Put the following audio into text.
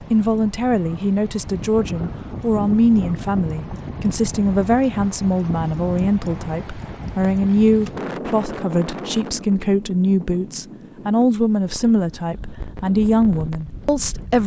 Involuntarily he noticed a Georgian or Armenian family, consisting of a very handsome old man of Oriental type, wearing a new, cloth-covered, sheepskin coat and new boots, an old woman of similar type, and a young woman.